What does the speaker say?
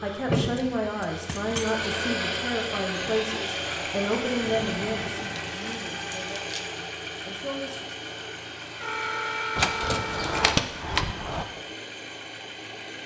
I kept shutting my eyes, trying not to see the terrifying places, and opening them again to see the beauty below. Until Mr.